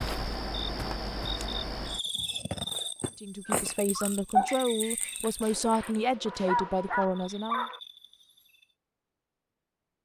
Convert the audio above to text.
To keep his face under control, was most certainly agitated by the coroner's announcement.